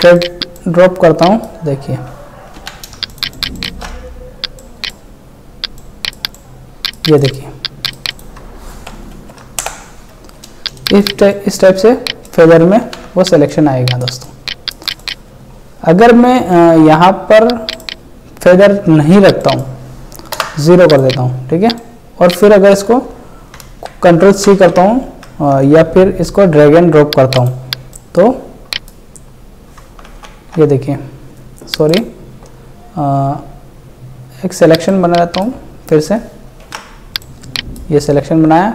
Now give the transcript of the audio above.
Drop करता हूँ, देखिए ये देखिए इस टाइप से फेदर में वो सिलेक्शन आएगा दोस्तों। अगर मैं यहाँ पर फेदर नहीं रखता हूँ, 0 कर देता हूँ, ठीक है, और फिर अगर इसको Ctrl+C करता हूँ या फिर इसको ड्रैग एंड ड्रॉप करता हूँ, तो ये देखिए सॉरी एक सिलेक्शन बना लेता हूँ, फिर से ये सिलेक्शन बनाया,